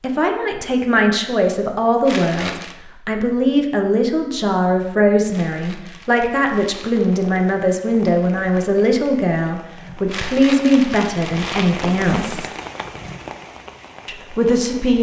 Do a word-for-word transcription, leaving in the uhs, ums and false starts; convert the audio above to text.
If I might take my choice of all the world, I believe a little jar of rosemary, like that which bloomed in my mother's window when I was a little girl, would please me better than anything else. With a superior